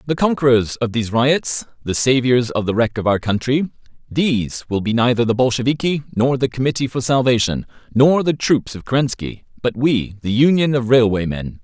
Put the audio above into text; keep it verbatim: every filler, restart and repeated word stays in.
The conquerors of these riots, the saviors of the wreck of our country, these will be neither the Bolsheviki, nor the Committee for Salvation, nor the troops of Kerensky, but we, the Union of Railwaymen.